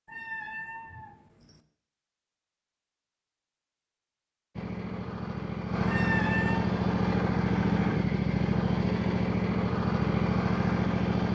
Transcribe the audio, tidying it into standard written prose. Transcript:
(no speech)